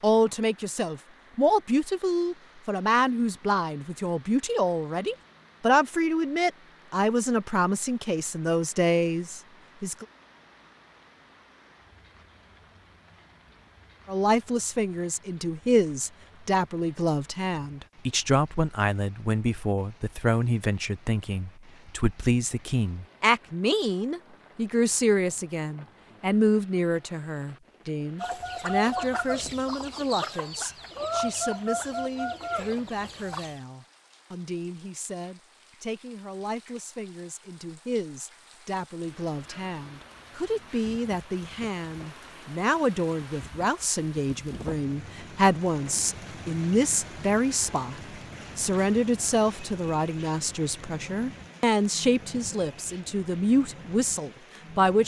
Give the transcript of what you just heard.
all to make yourself more beautiful for a man who's blind with your beauty already. But I'm free to admit, I wasn't a promising case in those days. Her lifeless fingers into his dapperly gloved hand. Each dropped one eyelid when before the throne he ventured thinking 'twould please the king. Act mean? He grew serious again and moved nearer to her. And after a first moment of reluctance, she submissively threw back her veil. Undine, he said, taking her lifeless fingers into his dapperly gloved hand. Could it be that the hand, now adorned with Ralph's engagement ring, had once, in this very spot, surrendered itself to the riding master's pressure and shaped his lips into the mute whistle by which